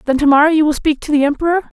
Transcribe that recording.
Then tomorrow you will speak to the Emperor?